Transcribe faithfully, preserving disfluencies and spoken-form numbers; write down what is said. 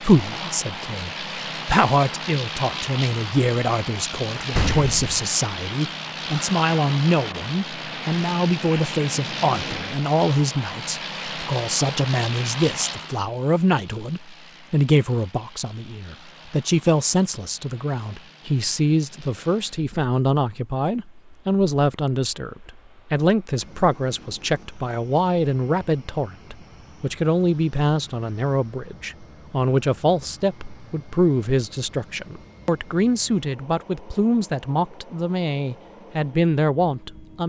"Fool," said Kay, "thou art ill-taught to remain a year at Arthur's court with choice of society, and smile on no one, and now before the face of Arthur and all his knights, call such a man as this the flower of knighthood." And he gave her a box on the ear, that she fell senseless to the ground. He seized the first he found unoccupied, and was left undisturbed. At length his progress was checked by a wide and rapid torrent, which could only be passed on a narrow bridge, on which a false step would prove his destruction. Green-suited, but with plumes that mocked the May, had been their wont